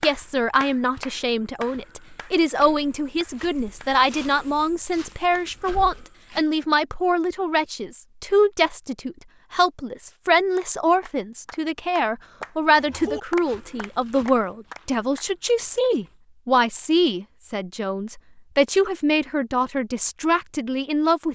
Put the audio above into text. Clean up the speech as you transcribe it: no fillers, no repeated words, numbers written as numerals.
Yes, sir, I am not ashamed to own it. It is owing to his goodness that I did not long since perish for want, and leave my poor little wretches, 2 destitute, helpless, friendless orphans, to the care, or rather to the cruelty, of the world. Devil should she see? Why, see, said Jones, that you have made her daughter distractedly in love with